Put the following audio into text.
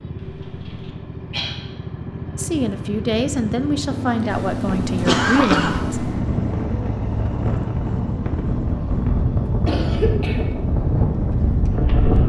See you in a few days, and then we shall find out what going to Europe really means.